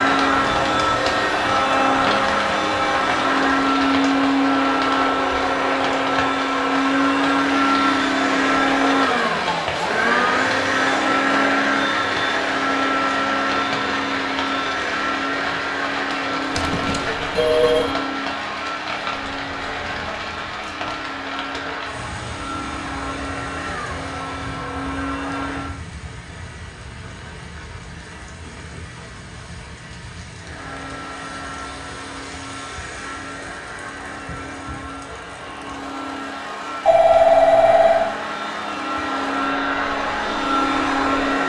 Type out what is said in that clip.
(no speech)